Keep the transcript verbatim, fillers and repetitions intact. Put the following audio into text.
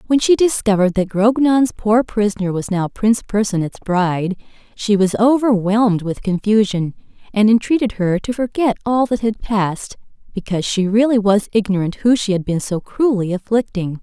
When she discovered that Grognon's poor prisoner was now Prince Percinet's bride, she was overwhelmed with confusion and entreated her to forget all that had passed, because she really was ignorant who she had been so cruelly afflicting.